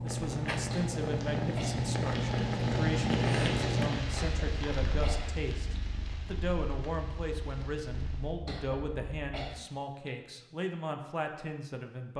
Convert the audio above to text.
This was an extensive and magnificent structure, the creation of its own eccentric yet august taste. Put the dough in a warm place when risen, mold the dough with the hand into small cakes, lay them on flat tins that have been